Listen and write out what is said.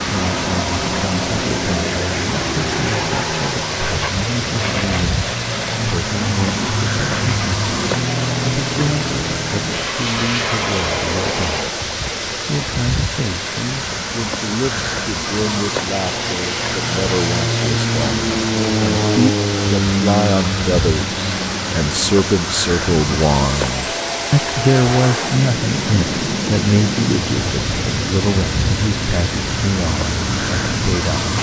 Transaksi transaksi itu transaksi hubungan orang lain dengan bisnis. Kebutuhan tersebut timbul sebuah kegiatan. It translation would look to bring it laughter that never wants to stop, and feet that fly on feathers, and serpent-circled wine. But there was nothing in it that made you reduce it to the little rent whose passage beyond had paid off.